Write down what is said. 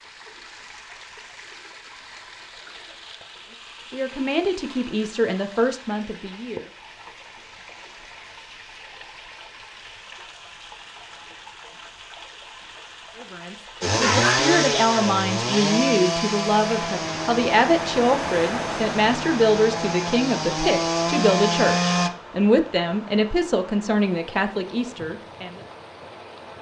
We are commanded to keep Easter in the first month of the year. The spirit of our minds renewed to the love of heaven. How the abbot Ceolfrid sent master builders to the king of the Picts to build a church, and with them an epistle concerning the Catholic Easter and